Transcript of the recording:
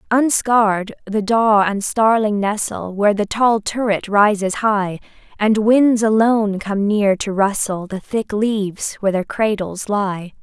Unscarred, the daw and starling nestle where the tall turret rises high, and winds alone come near to rustle the thick leaves where their cradles lie.